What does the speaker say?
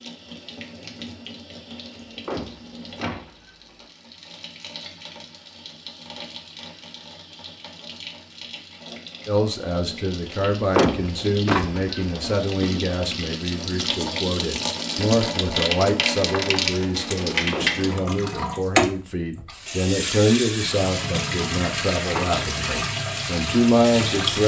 As to the carbide consumed in making acetylene gas may be briefly quoted. North with a light southerly breeze till it reached 300 or 400 feet. Then it turned to the south but did not travel rapidly. When 2 miles of